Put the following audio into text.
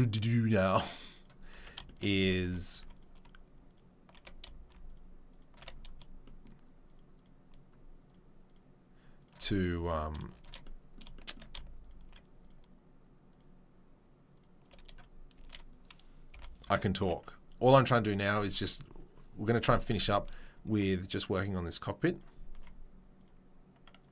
to do now is to I can talk. All I'm trying to do now is just, we're going to try and finish up with just working on this cockpit.